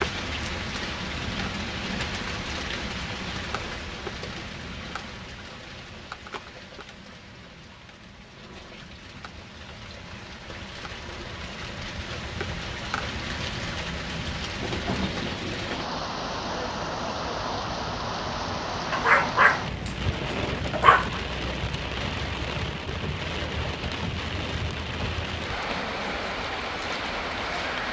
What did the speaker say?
(no speech)